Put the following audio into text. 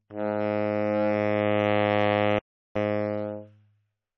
(no speech)